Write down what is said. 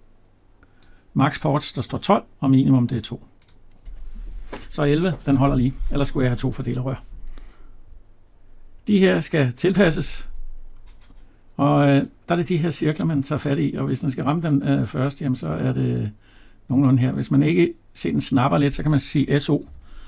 Max ports, der står 12, og minimum det er 2. Så 11, den holder lige, ellers skulle jeg have 2 fordelerrør. De her skal tilpasses, og der er det de her cirkler, man tager fat i, og hvis man skal ramme den først, jamen, så er det nogenlunde her. Hvis man ikke ser den snapper lidt, så kan man sige SO,